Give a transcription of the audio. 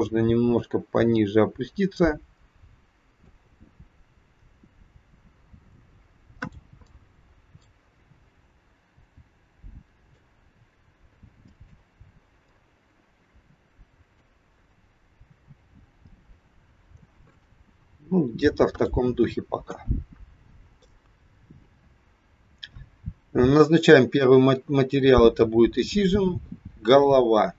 можно немножко пониже опуститься. Ну, где-то в таком духе пока. Назначаем первый материал. Это будет Incision. Голова.